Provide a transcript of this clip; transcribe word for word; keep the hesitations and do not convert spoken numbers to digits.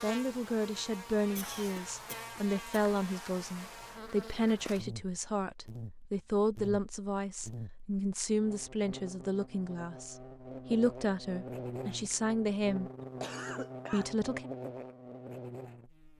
Then little Gerda shed burning tears, and they fell on his bosom. They penetrated to his heart. They thawed the lumps of ice and consumed the splinters of the looking-glass. He looked at her, and she sang the hymn, "Meet a little king."